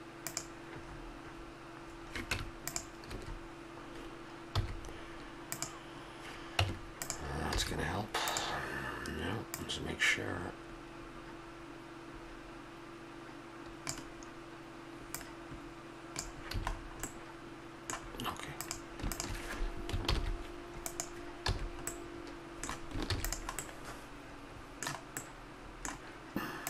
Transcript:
That's going to help. No, let's make sure.